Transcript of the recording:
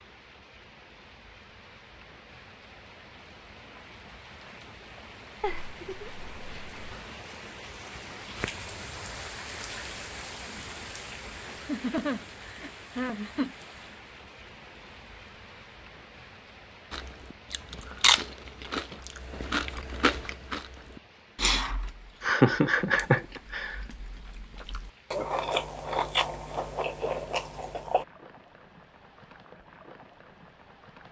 (no speech)